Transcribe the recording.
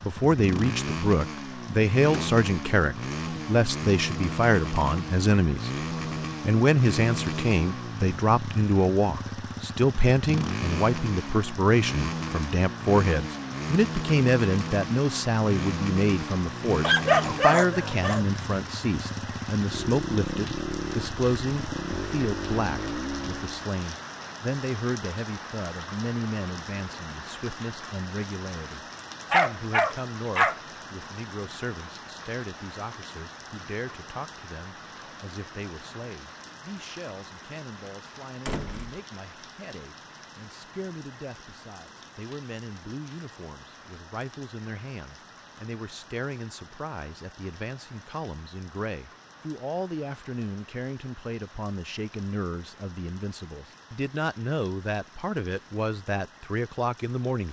Before they reached the brook, they hailed Sergeant Carrick, lest they should be fired upon as enemies. And when his answer came, they dropped into a walk, still panting and wiping the perspiration from damp foreheads. When it became evident that no sally would be made from the fort, the fire of the cannon in front ceased, and the smoke lifted, disclosing the field black with the slain. Then they heard the heavy thud of many men advancing with swiftness and regularity. Some who had come north with Negro servants stared at these officers who dared to talk to them as if they were slaves. These shells and cannonballs flying over me make my head ache and scare me to death besides. They were men in blue uniforms with rifles in their hands, and they were staring in surprise at the advancing columns in gray. Through all the afternoon Carrington played upon the shaken nerves of the Invincibles. He did not know that part of it was that 3 o'clock in the morning